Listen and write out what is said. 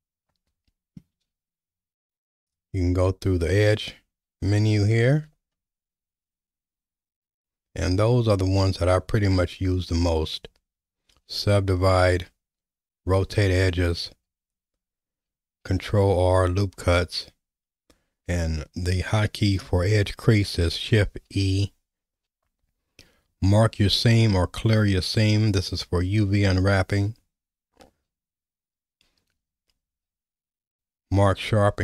You can go through the Edge menu here. And those are the ones that I pretty much use the most. Subdivide, rotate edges, Control-R loop cuts, and the hotkey for edge crease is Shift-E. Mark your seam or clear your seam. This is for UV unwrapping. Mark sharp